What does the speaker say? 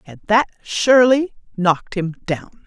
and that surely knocked him down.